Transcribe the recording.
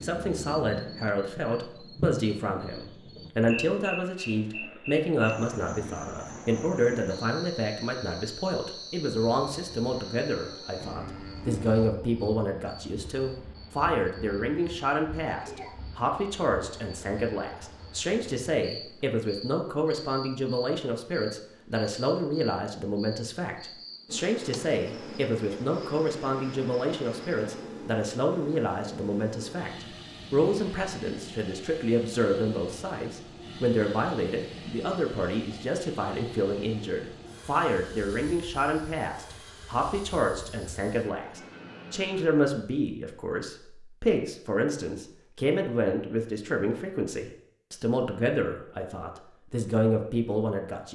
Something solid, Harold felt, was due from him. And until that was achieved, making up must not be thought of, in order that the final effect might not be spoiled. It was the wrong system altogether, I thought. This going of people one had got used to. Fired their ringing shot and passed, hotly charged and sank at last. Strange to say, it was with no corresponding jubilation of spirits that I slowly realized the momentous fact. Strange to say, it was with no corresponding jubilation of spirits that I slowly realized the momentous fact. Rules and precedents should be strictly observed on both sides. When they're violated, the other party is justified in feeling injured. Fired their ringing shot and passed, hotly charged and sank at last. Change there must be, of course. Pigs, for instance, came and went with disturbing frequency. System altogether, I thought. This going of people one had got